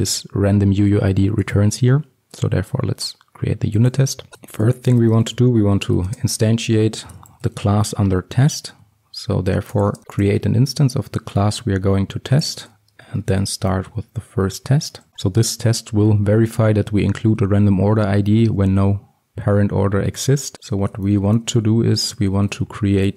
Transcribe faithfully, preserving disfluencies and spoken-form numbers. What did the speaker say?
this random U U I D returns here. So therefore, let's create the unit test. First thing we want to do, we want to instantiate the class under test. So therefore, create an instance of the class we are going to test and then start with the first test. So this test will verify that we include a random order I D when no parent order exists. So what we want to do is we want to create